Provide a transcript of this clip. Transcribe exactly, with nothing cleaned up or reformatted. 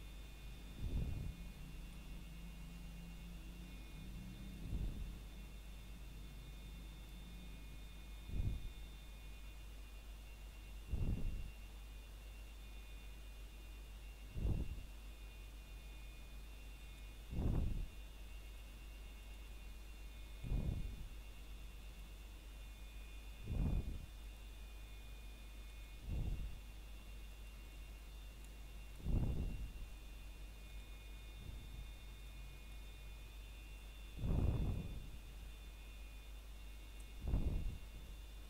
(no speech)